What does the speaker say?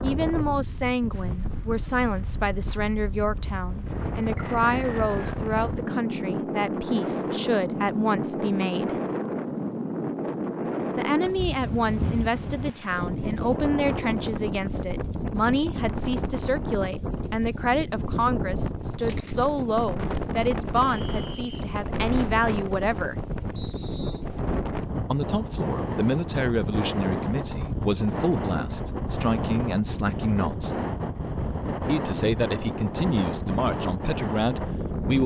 Even the most sanguine were silenced by the surrender of Yorktown, and a cry arose throughout the country that peace should at once be made. The enemy at once invested the town and opened their trenches against it. Money had ceased to circulate, and the credit of Congress stood so low that its bonds had ceased to have any value whatever. On the top floor, the Military Revolutionary Committee was in full blast, striking and slacking not. To say that if he continues to march on Petrograd, we will